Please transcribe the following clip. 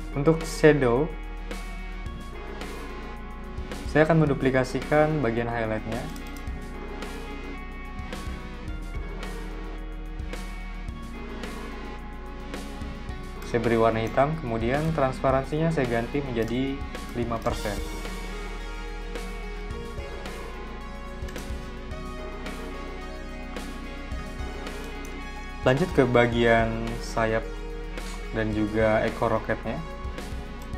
Untuk shadow, saya akan menduplikasikan bagian highlightnya. Saya beri warna hitam, kemudian transparansinya saya ganti menjadi 5%. Lanjut ke bagian sayap dan juga ekor roketnya.